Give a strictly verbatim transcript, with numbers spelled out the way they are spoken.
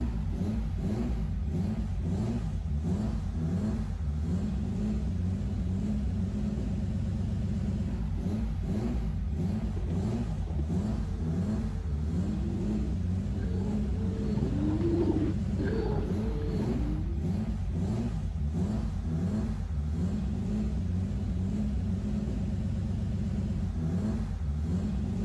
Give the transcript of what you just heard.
(no speech)